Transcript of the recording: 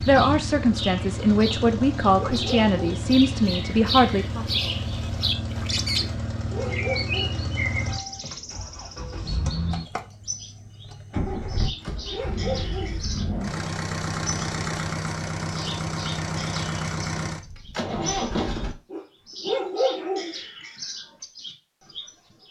There are circumstances in which what we call Christianity seems to me to be hardly possible.